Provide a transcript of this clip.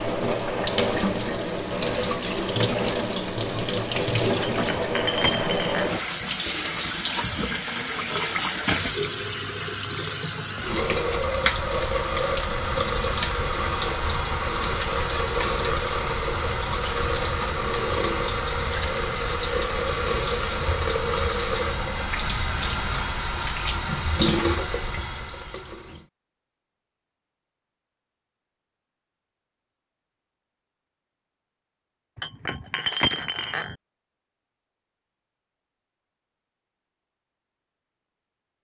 (no speech)